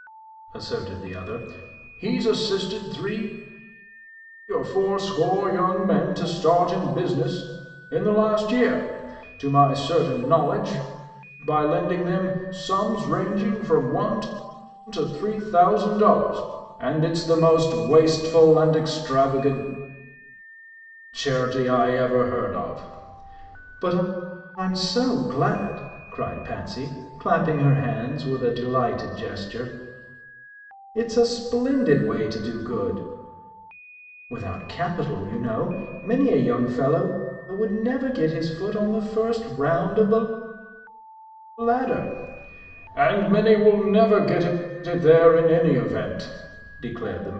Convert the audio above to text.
asserted the other. "He's assisted 3 or 4 score young men to start in business in the last year, to my certain knowledge, by lending them sums ranging from $1,000 to $3,000, and it's the most wasteful and extravagant charity I ever heard of." "But I'm so glad," cried Patsy, clapping her hands with a delighted gesture. "It's a splendid way to do good. Without capital, you know, many a young fellow would never get his foot on the first round of the ladder." "And many will never get it there in any event," declared the